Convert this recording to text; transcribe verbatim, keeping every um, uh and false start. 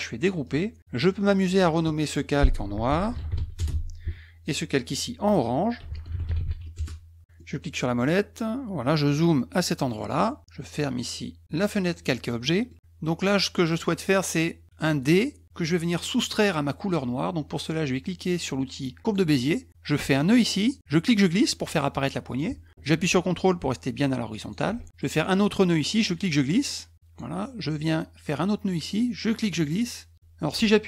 je fais dégrouper. Je peux m'amuser à renommer ce calque en noir, et ce calque ici en orange. Je clique sur la molette, voilà, je zoome à cet endroit-là, je ferme ici la fenêtre calque à objet. Donc là, ce que je souhaite faire, c'est un dé que je vais venir soustraire à ma couleur noire. Donc pour cela, je vais cliquer sur l'outil courbe de Bézier, je fais un nœud ici, je clique, je glisse pour faire apparaître la poignée, j'appuie sur contrôle pour rester bien à l'horizontale, je vais faire un autre nœud ici, je clique, je glisse, voilà, je viens faire un autre nœud ici, je clique, je glisse. Alors si j'appuie